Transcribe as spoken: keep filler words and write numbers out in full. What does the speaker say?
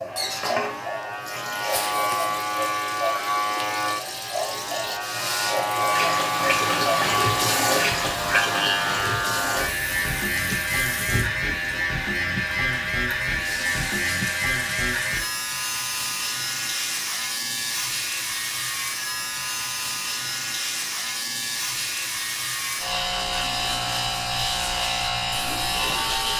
(no speech)